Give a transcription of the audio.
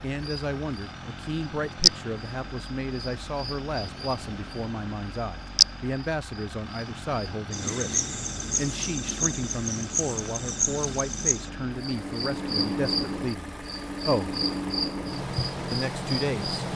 and as I wondered, a keen, bright picture of the hapless maid as I saw her last blossomed before my mind's eye, the ambassadors on either side holding her wrist, and she shrinking from them in horror while her poor white face turned to me for rescue and desperate pleading. Oh. The next 2 days,